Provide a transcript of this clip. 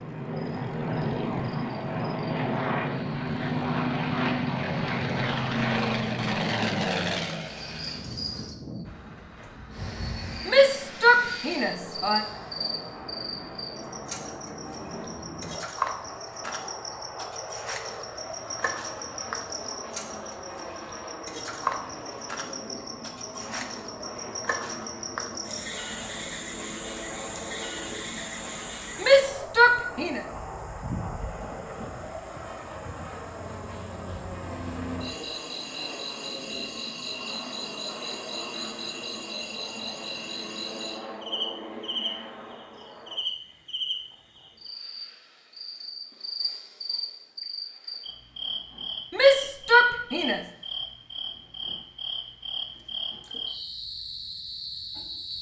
Mr. Penis Butt. Mr. Penis. Mr. Penis.